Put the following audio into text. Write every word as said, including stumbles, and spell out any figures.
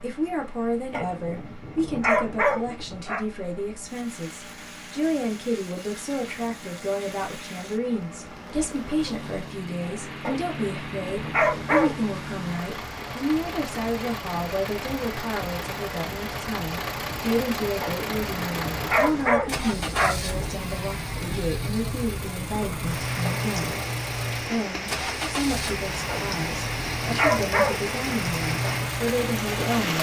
If we are poorer than ever, we can take up a collection to defray the expenses. Julia and Kitty would look so attractive going about with tambourines. Just be patient for a few days, and don't be afraid. Everything will come right. On the other side of the hall, where the double parlors of the governor's home, made into a great living room. Eleanor accompanied the treasurers down the walk to the gate and repeatedly invited them to come again. And, somewhat to their surprise, ushered them into the dining room, where they behaved Eleanor